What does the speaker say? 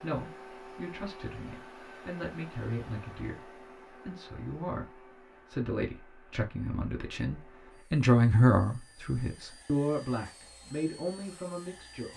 No, you trusted me, and let me carry it like a deer. And so you are, said the lady, chucking him under the chin, and drawing her arm through his. Pure black, made only from a mixture